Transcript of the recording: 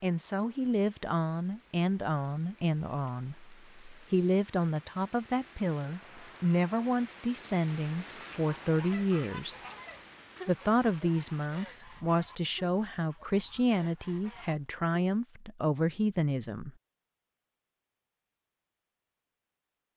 And so he lived on and on and on. He lived on the top of that pillar, never once descending, for 30 years. The thought of these monks was to show how Christianity had triumphed over heathenism.